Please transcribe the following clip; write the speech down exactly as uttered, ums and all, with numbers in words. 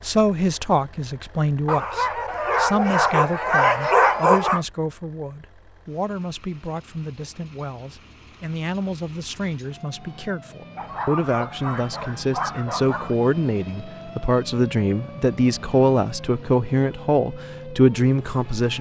So his talk is explained to us. Some must gather corn, others must go for wood, water must be brought from the distant wells, and the animals of the strangers must be cared for. The mode of action thus consists in so coordinating the parts of the dream that these coalesce to a coherent whole, to a dream composition.